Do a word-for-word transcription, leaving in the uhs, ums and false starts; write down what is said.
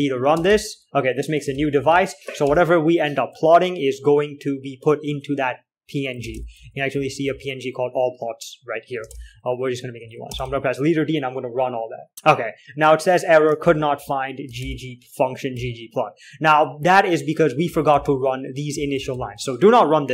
to run this. Okay, this makes a new device. So whatever we end up plotting is going to be put into that P N G. You can actually see a P N G called all plots right here. Uh, we're just going to make a new one. So I'm going to press leader D and I'm going to run all that. Okay, now it says error, could not find G G function ggplot. Now that is because we forgot to run these initial lines. So do not run this.